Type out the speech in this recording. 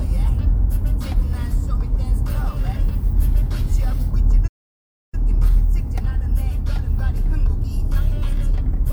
(no speech)